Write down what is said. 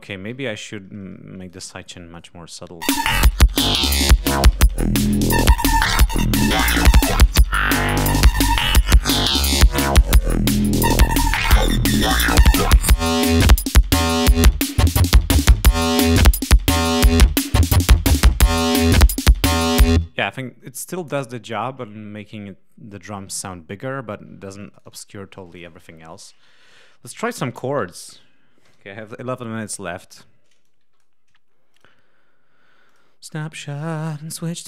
Okay, maybe I should make the sidechain much more subtle. Yeah, I think it still does the job on making the drums sound bigger, but it doesn't obscure totally everything else. Let's try some chords. Okay, I have 11 minutes left. Snapshot and switch